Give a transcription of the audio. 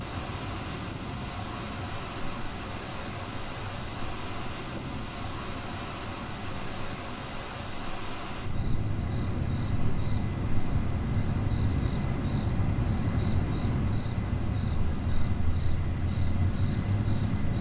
(no speech)